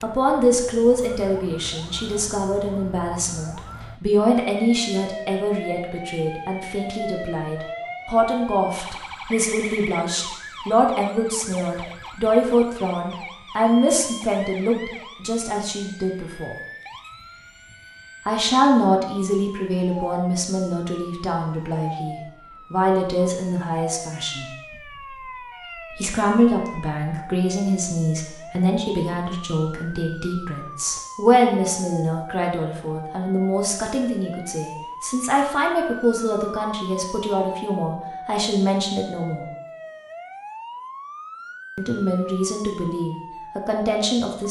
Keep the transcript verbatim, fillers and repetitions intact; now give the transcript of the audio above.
Upon this close interrogation, she discovered an embarrassment beyond any she had ever yet betrayed, and faintly replied. Horton coughed, Miss Woodley blushed, Lord Elwood sneered, Dorriforth frowned, and Miss Fenton looked just as she did before. I shall not easily prevail upon Miss Milner to leave town, replied he, while it is in the highest fashion. He scrambled up the bank, grazing his knees, and then she began to choke and take deep breaths. Well, Miss Milner, cried Dorriforth, and in the most cutting thing he could say, since I find my proposal of the country has put you out of humour, I shall mention it no more. Gentlemen reason to believe a contention of this